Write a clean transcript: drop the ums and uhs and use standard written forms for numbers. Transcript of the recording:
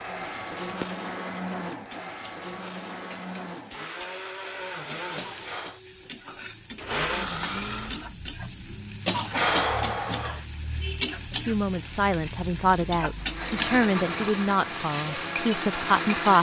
A few moments' silence, having thought it out, determined that he would not fall. A piece of cotton cloth